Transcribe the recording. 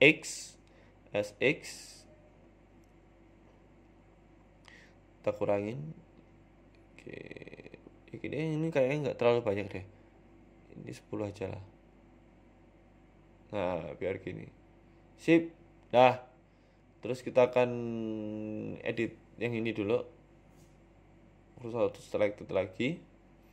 x as x, kita kurangin. Oke, ini kayaknya nggak terlalu banyak deh, ini 10 aja lah. Nah, biar gini, sip. Nah, terus kita akan edit yang ini dulu, terus auto selected lagi.